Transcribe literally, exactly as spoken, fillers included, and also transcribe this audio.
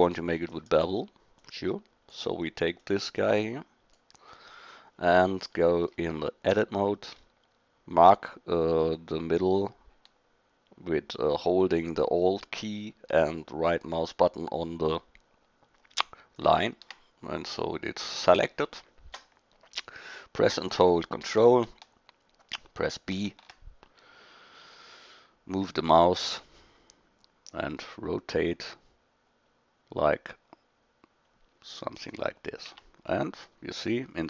going to make it with bevel, sure. So we take this guy here and go in the edit mode, mark uh, the middle with uh, holding the Alt key and right mouse button on the line, and so it's selected. Press and hold Control, press B, move the mouse and rotate like something like this. And you see in